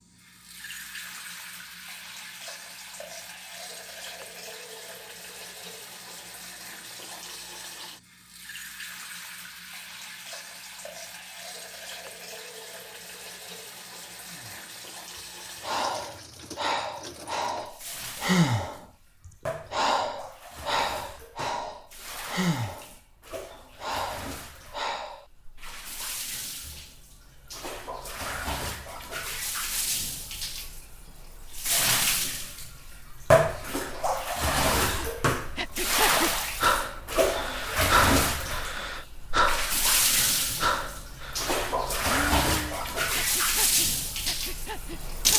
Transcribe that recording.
(no speech)